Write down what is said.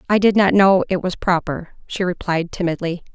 "I did not know it was proper," she replied timidly.